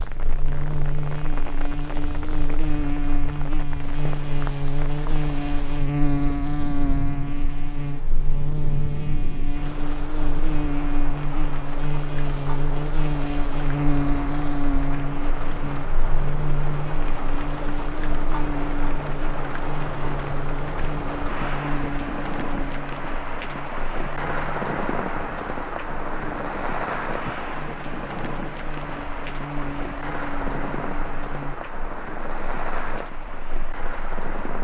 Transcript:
(no speech)